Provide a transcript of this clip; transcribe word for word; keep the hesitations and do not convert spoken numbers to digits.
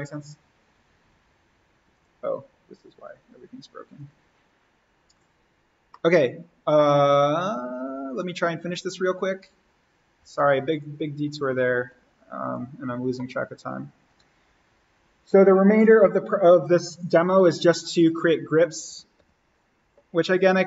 Make sense? Oh, this is why everything's broken. Okay, uh, let me try and finish this real quick. Sorry, big big detour there, um, and I'm losing track of time. So the remainder of the of this demo is just to create grips, which again I